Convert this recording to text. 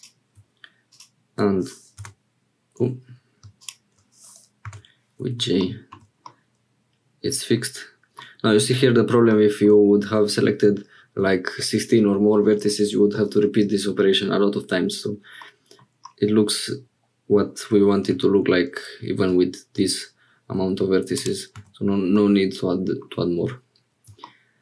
and with J it's fixed. Now you see here the problem. If you would have selected like 16 or more vertices, you would have to repeat this operation a lot of times, so it looks what we want it to look like even with this amount of vertices, so no need to add more.